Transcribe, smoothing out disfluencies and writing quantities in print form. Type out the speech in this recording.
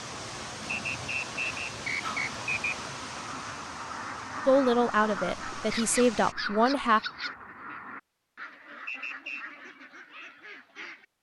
So little out of it that he saved up 1/2